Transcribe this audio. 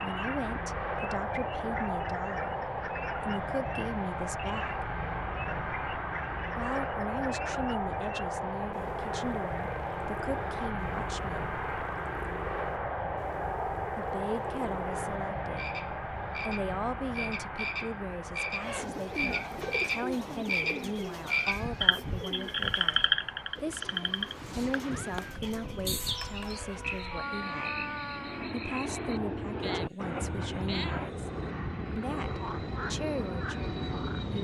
When I went, the doctor paid me $1, and the cook gave me this bag. Well, when I was trimming the edges near the kitchen door, the cook came and watched me. The big kettle was selected, and they all began to pick blueberries as fast as they could, telling Henry, meanwhile, all about the wonderful dog. This time, Henry himself could not wait to tell his sisters what he had. He passed them the package at once with shining eyes. And that, cherry orchard.